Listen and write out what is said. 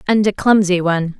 and a clumsy one.